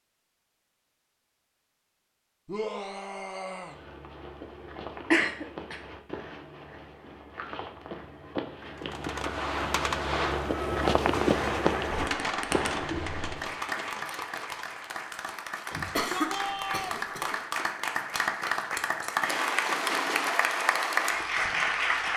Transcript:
(no speech)